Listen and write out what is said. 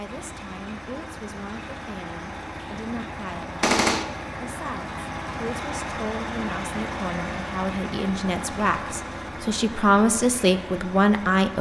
By this time, Boots was one of the family and did not cry at all. Besides, Boots was told the mouse in the corner how it had eaten Jeanette's wax, so she promised to sleep with one eye open.